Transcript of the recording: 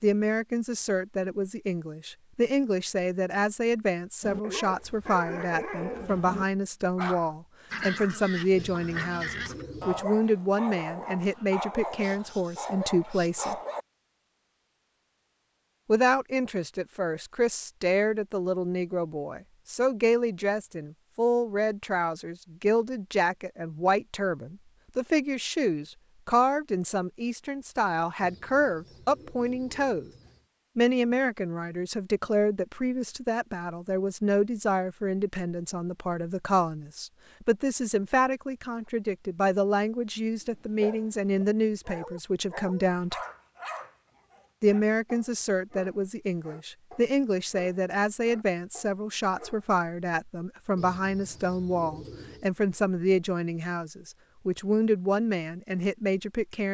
The Americans assert that it was the English. The English say that as they advanced several shots were fired at them from behind a stone wall and from some of the adjoining houses, which wounded one man and hit Major Pitcairn's horse in 2 places. Without interest at first, Chris stared at the little Negro boy, so gaily dressed in full red trousers, gilded jacket, and white turban. The figure's shoes, carved in some Eastern style, had curved, up-pointing toes. Many American writers have declared that previous to that battle there was no desire for independence on the part of the colonists, but this is emphatically contradicted by the language used at the meetings and in the newspapers which have come down to. The Americans assert that it was the English. The English say that as they advanced several shots were fired at them from behind a stone wall and from some of the adjoining houses, which wounded one man and hit Major Pitcairn